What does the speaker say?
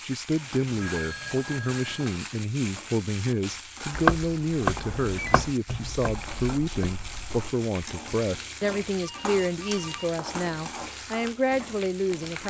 She stood dimly there, holding her machine, and he, holding his, could go no nearer to her to see if she sobbed for weeping or for want of breath. Everything is clear and easy for us now. I am gradually losing a